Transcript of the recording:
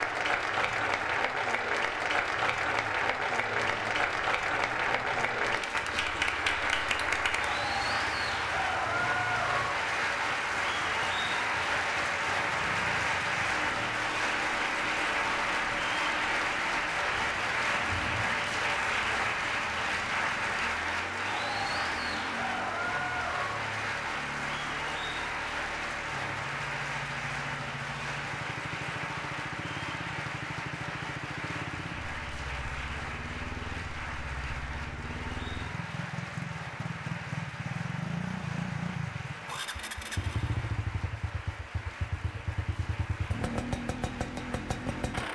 (no speech)